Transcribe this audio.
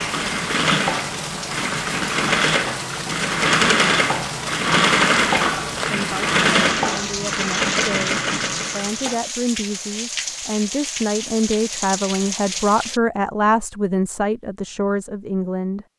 Landed at Brindisi, and this night and day travelling had brought her at last within sight of the shores of England.